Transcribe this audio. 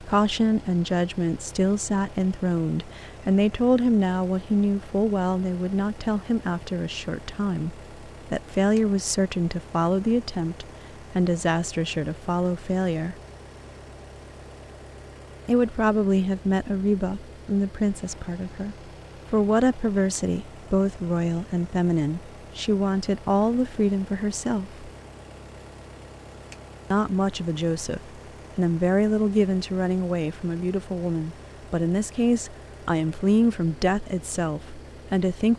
Caution and judgment still sat enthroned, and they told him now what he knew full well they would not tell him after a short time, that failure was certain to follow the attempt, and disaster sure to follow failure. It would probably have met a rebuff from the princess part of her, for what a perversity, both royal and feminine. She wanted all the freedom for herself. Not much of a Joseph, and am very little given to running away from a beautiful woman, but in this case I am fleeing from death itself, and to think